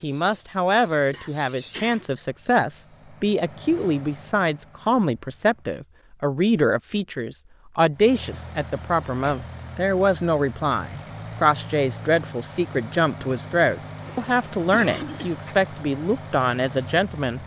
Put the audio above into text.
He must, however, to have his chance of success, be acutely besides calmly perceptive, a reader of features, audacious at the proper moment. There was no reply. Crossjay's dreadful secret jumped to his throat. You'll have to learn it if you expect to be looked on as a gentleman